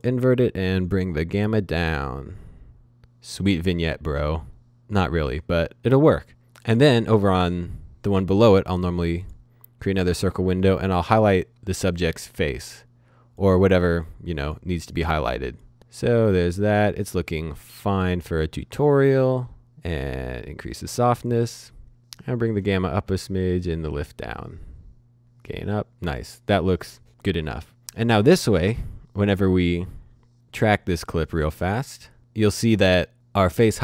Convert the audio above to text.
Invert it and bring the gamma down. Sweet vignette, bro. Not really, but it'll work. And then over on the one below it, I'll normally create another circle window and I'll highlight the subject's face or whatever, you know, needs to be highlighted. So there's that. It's looking fine for a tutorial. And increase the softness. And bring the gamma up a smidge and the lift down. Gain up. Nice. That looks good enough. And now this way, whenever we track this clip real fast, you'll see that our face